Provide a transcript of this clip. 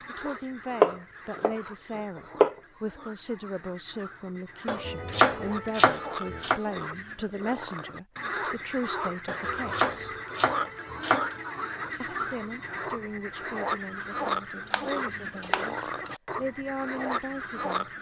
It was in vain that Lady Sarah, with considerable circumlocution, endeavoured to explain to the messenger the true state of the case. After dinner, during which Ferdinand recounted all his adventures, Lady Armine invited him